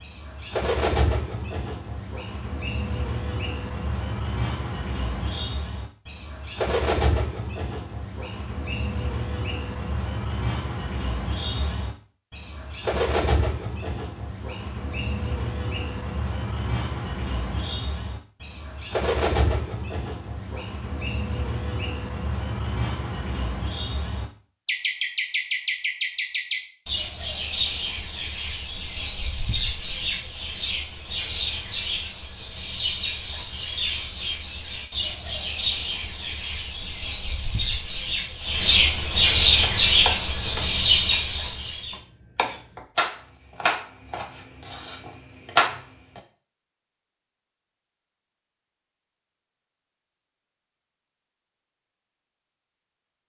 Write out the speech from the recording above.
(no speech)